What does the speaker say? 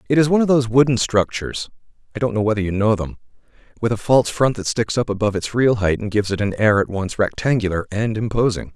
It is one of those wooden structures, I don't know whether you know them, with a false front that sticks up above its real height and gives it an air at once rectangular and imposing.